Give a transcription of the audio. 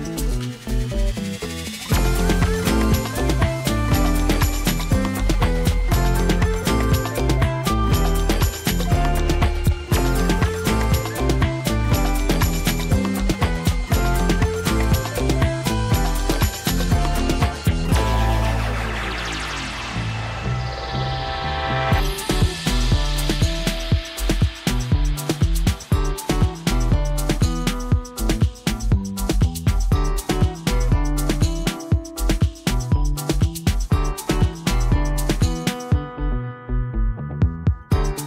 (no speech)